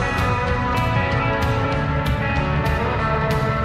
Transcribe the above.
(no speech)